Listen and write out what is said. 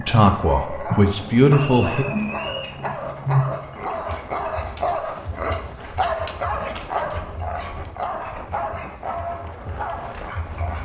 Chautauqua, which beautiful